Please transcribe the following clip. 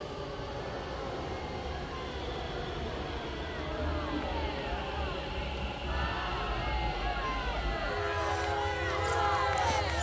(no speech)